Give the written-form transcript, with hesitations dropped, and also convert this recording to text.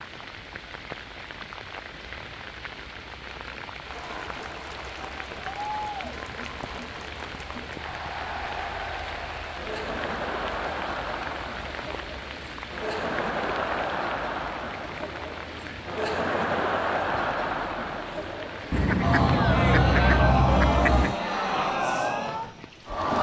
(no speech)